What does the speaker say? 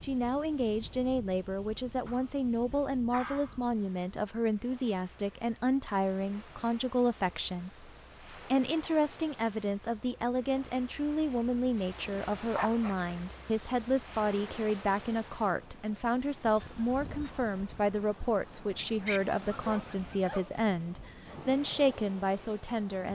She now engaged in a labor which is at once a noble and marvelous monument of her enthusiastic and untiring conjugal affection, an interesting evidence of the elegant and truly womanly nature of her own mind. His headless body carried back in a cart, and found herself more confirmed by the reports which she heard of the constancy of his end, than shaken by so tender and